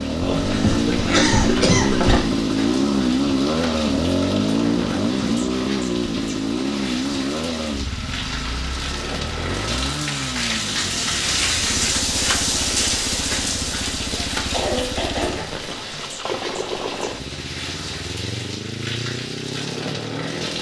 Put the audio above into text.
(no speech)